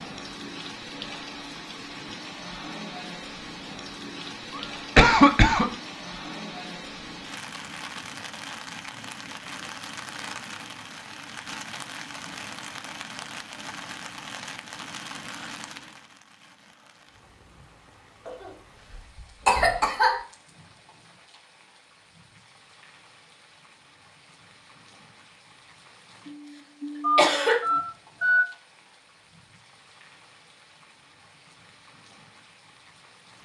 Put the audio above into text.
(no speech)